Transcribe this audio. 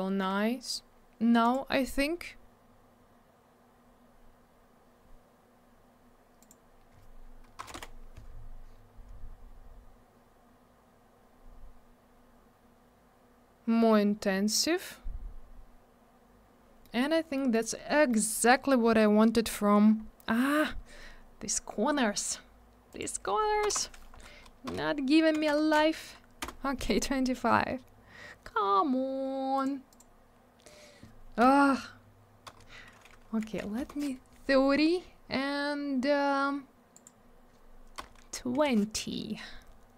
nice. Now, I think. More intensive. And I think that's exactly what I wanted from... Ah! These corners. These corners. Not giving me a life. Okay, 25. Come on. Ah. Okay, let me 30 and 20.